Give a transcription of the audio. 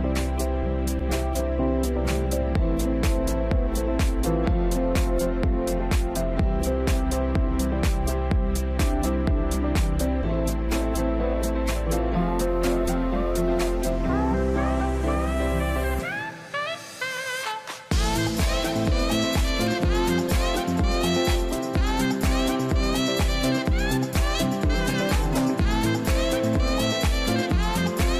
(no speech)